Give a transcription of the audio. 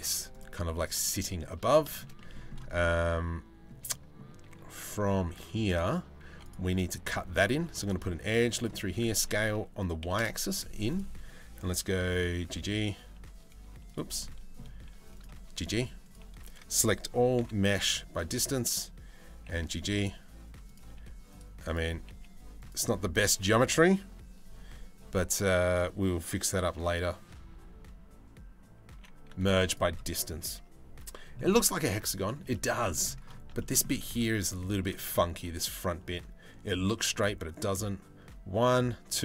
this, kind of like sitting above. From here, we need to cut that in. So I'm going to put an edge lip through here, scale on the y-axis in, and let's go GG. Oops. GG. Select all mesh by distance and GG. I mean, it's not the best geometry, but we'll fix that up later. Merge by distance. It looks like a hexagon. It does. But this bit here is a little bit funky, this front bit. It looks straight, but it doesn't. 1, 2.